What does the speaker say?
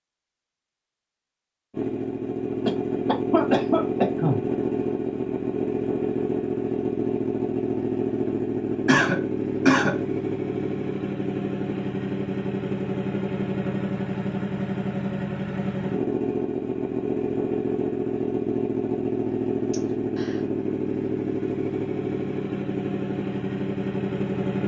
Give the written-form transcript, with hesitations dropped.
(no speech)